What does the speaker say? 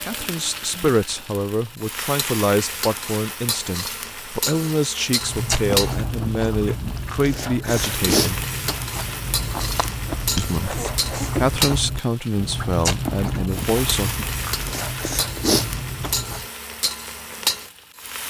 Catherine's spirits, however, were tranquilized but for an instant, for Eleanor's cheeks were pale and her manner greatly agitated. Catherine's countenance fell, and in a voice of